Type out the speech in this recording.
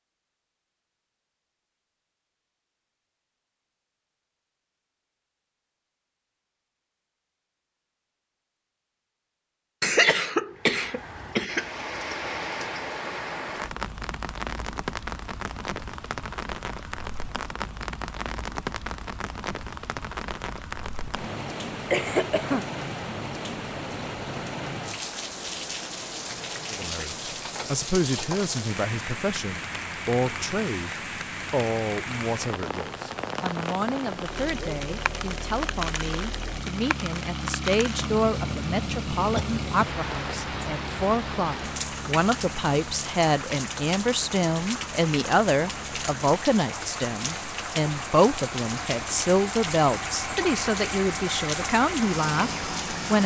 I suppose you'd hear something about his profession, or trade, or whatever it was. On the morning of the third day, he telephoned me to meet him at the stage door of the Metropolitan Opera House at 4 o'clock. One of the pipes had an amber stem and the other a vulcanite stem, and both of them had silver belts. So that you would be sure to come, he laughed.